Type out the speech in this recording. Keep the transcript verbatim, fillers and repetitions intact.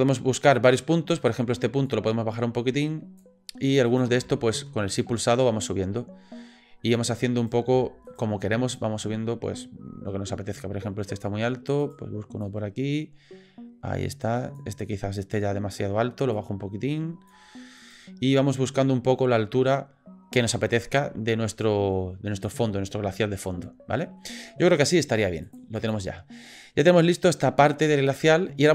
Podemos buscar varios puntos, por ejemplo este punto lo podemos bajar un poquitín y algunos de estos pues con el sí pulsado vamos subiendo y vamos haciendo un poco como queremos, vamos subiendo pues lo que nos apetezca. Por ejemplo este está muy alto, pues busco uno por aquí, ahí está, este quizás esté ya demasiado alto, lo bajo un poquitín y vamos buscando un poco la altura que nos apetezca de nuestro, de nuestro fondo, de nuestro glaciar de fondo, ¿vale? Yo creo que así estaría bien, lo tenemos ya. Ya tenemos listo esta parte del glacial y ahora